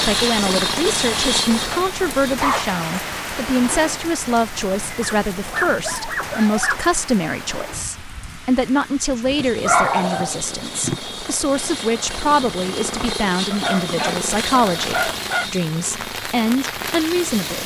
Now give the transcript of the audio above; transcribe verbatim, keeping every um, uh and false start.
Psychoanalytic research has incontrovertibly shown that the incestuous love choice is rather the first and most customary choice, and that not until later is there any resistance, the source of which probably is to be found in the individual's psychology, dreams, and, unreasonably,